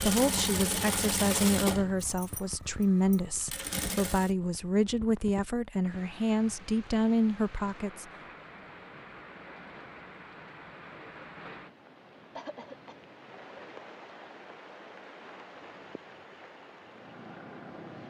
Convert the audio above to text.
The hold she was exercising over herself was tremendous. Her body was rigid with the effort, and her hands deep down in her pockets